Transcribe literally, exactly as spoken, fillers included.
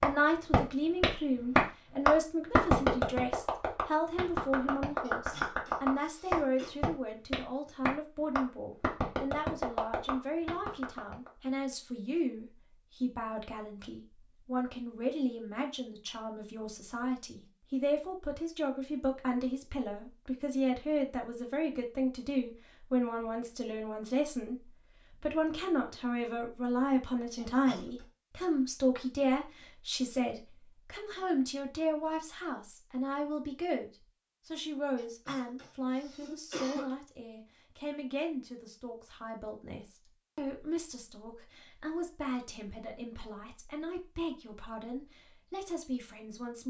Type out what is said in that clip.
The knight with the gleaming plume, and most magnificently dressed, held him before him on the horse, and thus they rode through the wood to the old town of Bordingborg, and that was a large and very lively town. And as for you," he bowed gallantly, "one can readily imagine the charm of your society." He therefore put his geography book under his pillow, because he had heard that was a very good thing to do when one wants to learn one's lesson. But one cannot, however, rely upon it entirely. "Come, Storky dear," she said, "come home to your dear wife's house, and I will be good." So she rose, and, flying through the still night air, came again to the stork's high-built nest. "Oh, Mister Stork, I was bad-tempered and impolite, and I beg your pardon. Let us be friends once